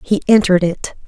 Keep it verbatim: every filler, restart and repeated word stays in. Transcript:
He entered it.